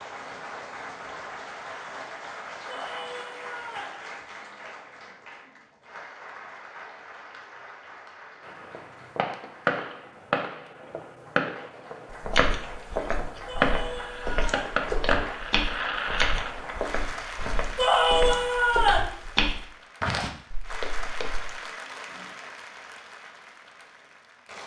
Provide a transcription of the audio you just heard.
(no speech)